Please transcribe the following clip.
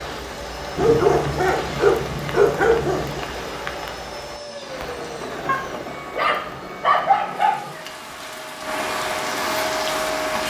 (no speech)